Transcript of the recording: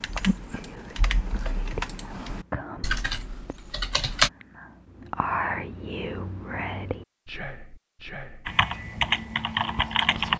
Are you ready? J.